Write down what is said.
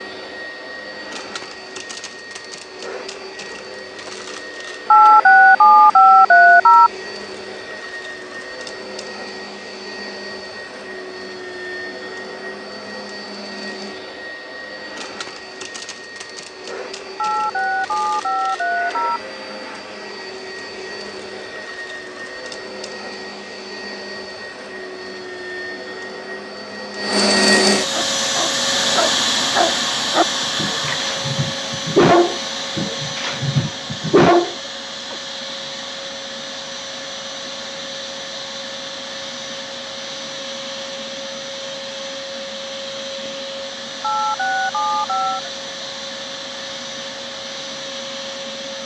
(no speech)